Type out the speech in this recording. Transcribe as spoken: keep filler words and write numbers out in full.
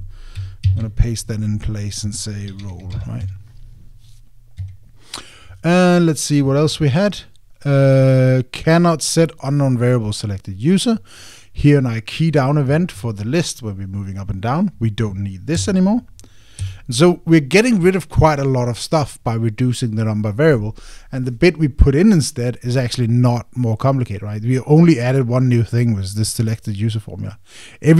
I'm going to paste that in place and say roll, right? And let's see what else we had. Uh, cannot set unknown variable selected user. Here, and I key down event for the list where we're moving up and down. We don't need this anymore. And so we're getting rid of quite a lot of stuff by reducing the number variable. And the bit we put in instead is actually not more complicated, right? We only added one new thing, was this selected user formula. Every